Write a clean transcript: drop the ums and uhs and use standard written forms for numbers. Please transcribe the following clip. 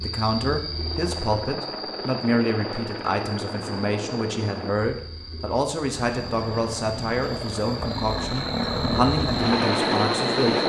The counter, his pulpit, not merely repeated items of information which he had heard, but also recited doggerel satire of his own concoction, punning and emitting sparks of wit